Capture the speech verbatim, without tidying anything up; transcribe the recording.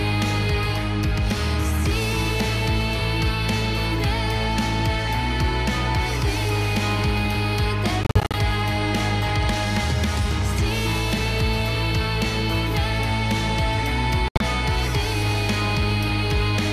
(no speech)